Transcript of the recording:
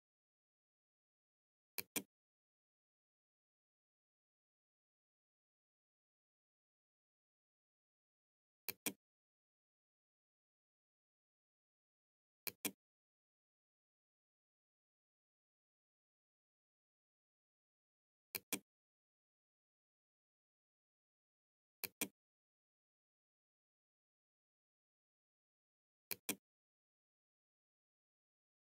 (no speech)